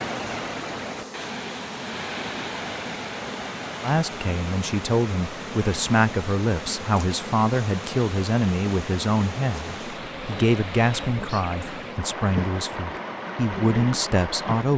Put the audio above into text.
Last came, and she told him, with a smack of her lips, how his father had killed his enemy with his own head. He gave a gasping cry and sprang to his feet. He wooden steps aught over